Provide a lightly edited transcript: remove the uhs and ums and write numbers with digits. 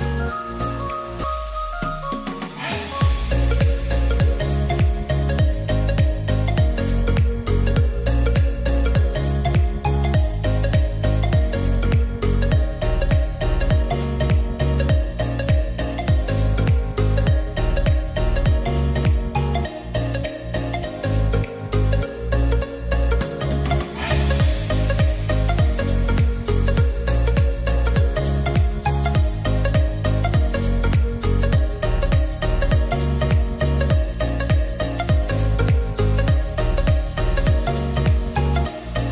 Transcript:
(no speech)